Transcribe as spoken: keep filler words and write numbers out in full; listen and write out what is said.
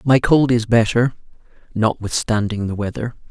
My cold is better, notwithstanding the weather.